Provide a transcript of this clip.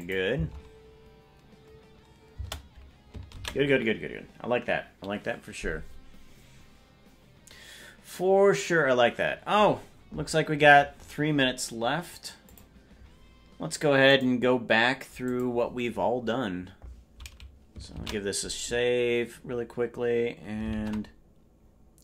Good. Good. I like that. I like that for sure. For sure, I like that. Oh, looks like we got 3 minutes left. Let's go ahead and go back through what we've all done. So I'll give this a save really quickly, and